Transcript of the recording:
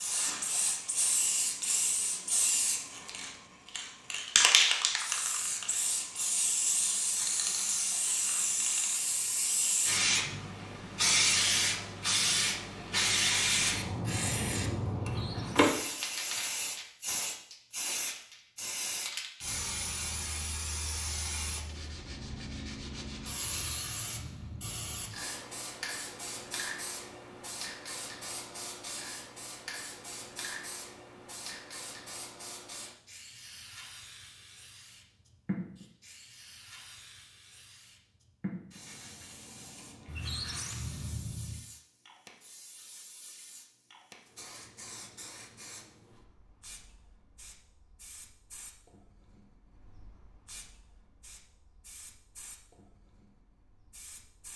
(no speech)